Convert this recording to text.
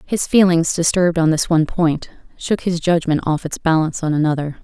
His feelings, disturbed on this one point, shook his judgment off its balance on another.